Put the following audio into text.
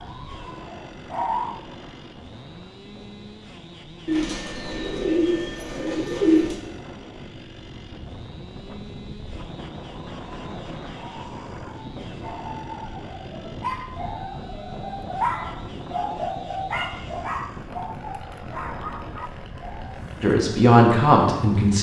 Is beyond count and